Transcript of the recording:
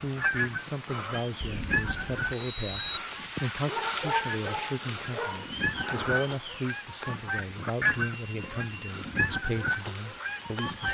being something drowsy after his plentiful repast, and constitutionally of a shirking temperament, was well enough pleased to slump away, without doing what he had come to do, or was paid for doing, the least necessity.